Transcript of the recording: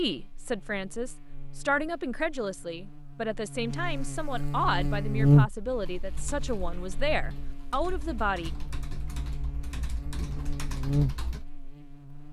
said Francis, starting up incredulously, but at the same time somewhat awed by the mere possibility that such a one was there, out of the body.